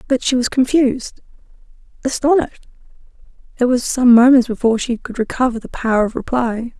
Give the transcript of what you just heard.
But she was confused, astonished. It was some moments before she could recover the power of reply.